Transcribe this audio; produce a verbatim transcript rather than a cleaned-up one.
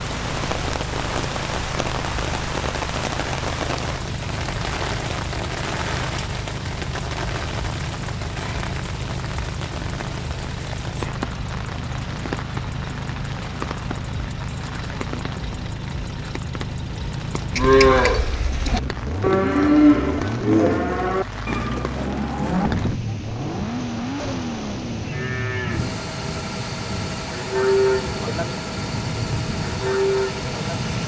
(no speech)